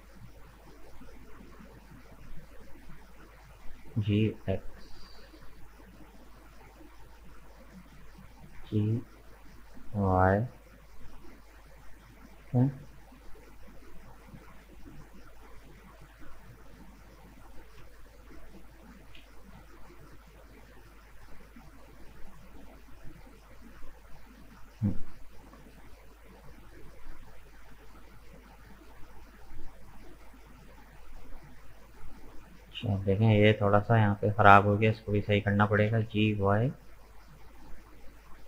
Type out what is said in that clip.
gx gy kan देखें ये थोड़ा सा यहाँ पे ख़राब हो गया, इसको भी सही करना पड़ेगा। gy